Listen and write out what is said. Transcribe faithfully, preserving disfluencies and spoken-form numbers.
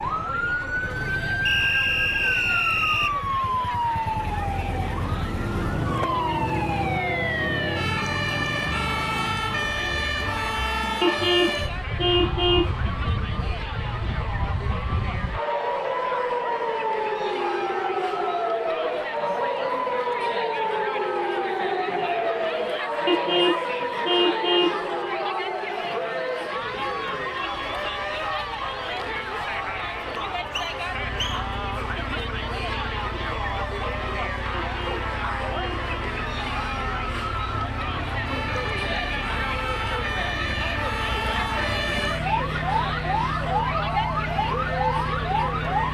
(no speech)